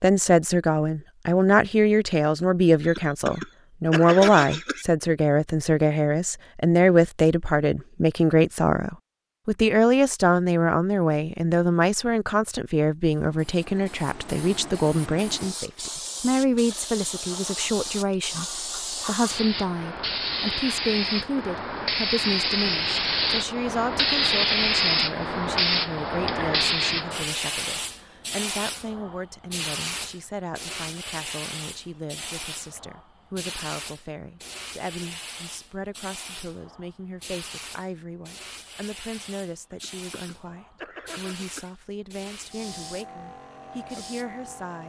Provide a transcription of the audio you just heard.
Then said Sir Gawain, I will not hear your tales, nor be of your counsel. No more will I, said Sir Gareth and Sir Gaheris, and therewith they departed, making great sorrow. With the earliest dawn they were on their way, and though the mice were in constant fear of being overtaken or trapped, they reached the Golden Branch in safety. Mary Read's felicity was of short duration. Her husband died, and peace being concluded, her business diminished. So she resolved to consult an enchanter of whom she had heard a great deal since she had been a shepherdess. And without saying a word to anybody, she set out to find the castle in which he lived with his sister, who was a powerful fairy, to ebony, and spread across the pillows, making her face look ivory white. And the prince noticed that she was unquiet, and when he softly advanced, fearing to wake her, he could hear her sigh.